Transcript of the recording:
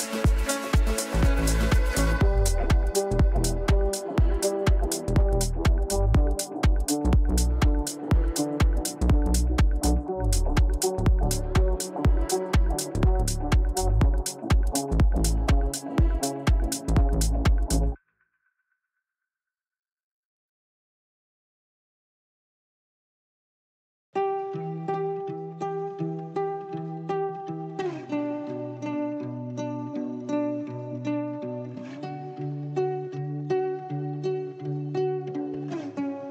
(no speech)